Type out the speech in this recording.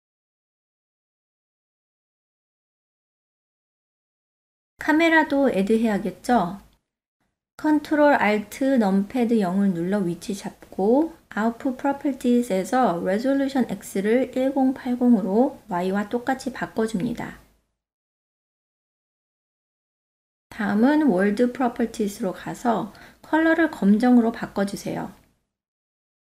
카메라도 애드해야겠죠? 컨트롤 알트 넘패드 0을 눌러 위치 잡고 Output Properties에서 Resolution X를 1080으로 Y와 똑같이 바꿔줍니다. 다음은 World Properties로 가서 컬러를 검정으로 바꿔주세요.